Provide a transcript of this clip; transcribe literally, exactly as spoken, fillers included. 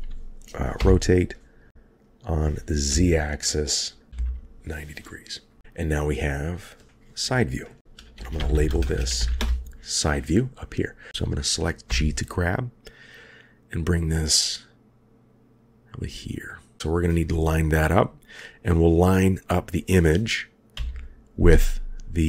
uh, rotate on the z-axis ninety degrees. And now we have side view. I'm going to label this side view up here. So I'm going to select G to grab and bring this over here. So we're going to need to line that up, and we'll line up the image with the